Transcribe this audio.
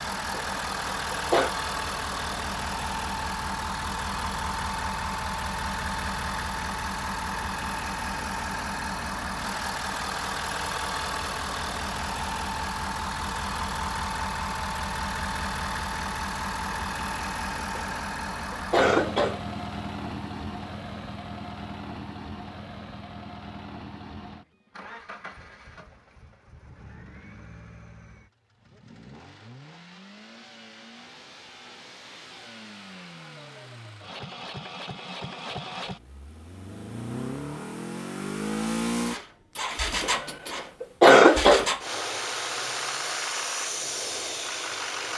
(no speech)